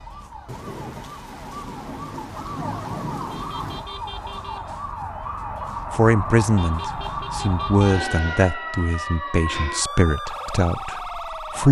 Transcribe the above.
For imprisonment seemed worse than death to his impatient spirit. Out.